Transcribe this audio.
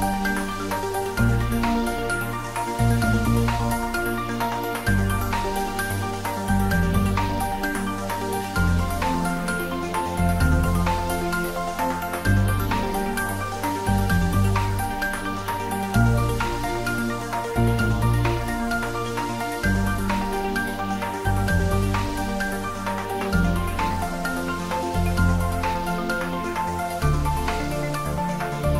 (no speech)